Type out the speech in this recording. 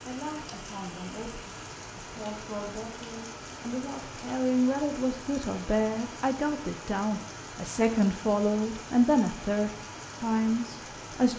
I laughed upon them all, small straw bottles, and without caring whether it was good or bad, I gulped it down. A second followed, and then a third. Times I